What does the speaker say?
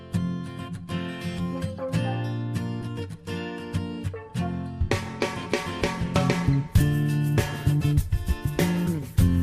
(no speech)